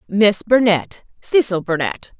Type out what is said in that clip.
Miss Burnett, Cecil Burnett.